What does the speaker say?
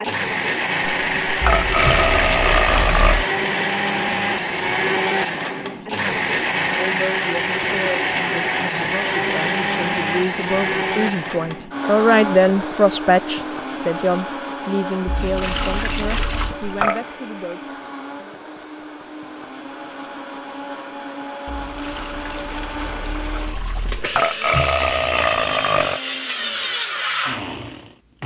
Freezing point. Alright then, cross patch, said Jan, leaving the tail in front of her. He went back to the boat.